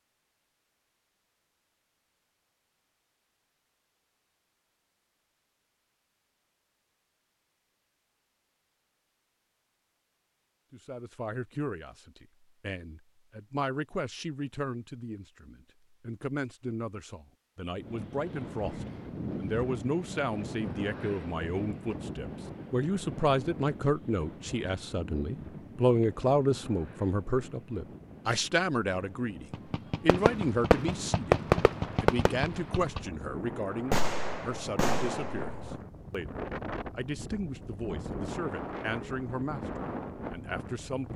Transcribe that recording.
to satisfy her curiosity, and, at my request, she returned to the instrument and commenced another song. The night was bright and frosty, and there was no sound save the echo of my own footsteps. "Were you surprised at my curt note?" she asked suddenly, blowing a cloud of smoke from her pursed-up lip. I stammered out a greeting, inviting her to be seated, and began to question her regarding her sudden disappearance. Later, I distinguished the voice of the servant answering her master, and after some